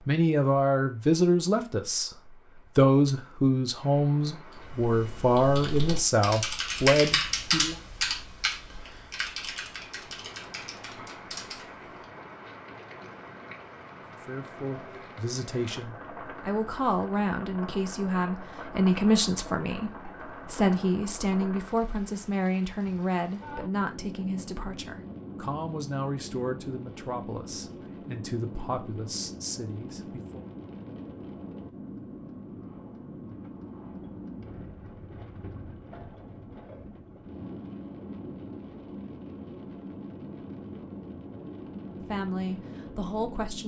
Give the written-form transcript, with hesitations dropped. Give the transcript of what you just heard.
Many of our visitors left us. Those whose homes were far in the south fled fearful visitation. I will call round in case you have any commissions for me, said he, standing before Princess Mary and turning red, but not taking his departure. Calm was now restored to the metropolis and to the populous cities before. Family, the whole question